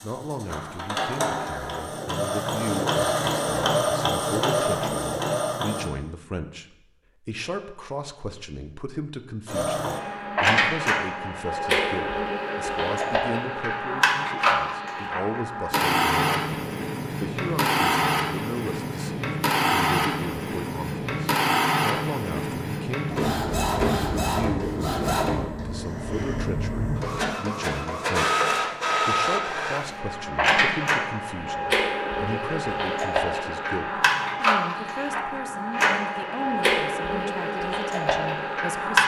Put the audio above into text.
Not long after we came to Canada, and the view of some further treachery, we joined the French. A sharp cross-questioning put him to confusion, and he presently confessed his guilt. The squaws began the preparations at once, and all was bustle. The Huron princess were no less deceived, and they began to point confidence. Not long after he came to us, and the view of some further treachery, we joined the French. The sharp cross-questioning put him to confusion, and he presently confessed his guilt. The first person, and the only person who attracted his attention, was Christophe.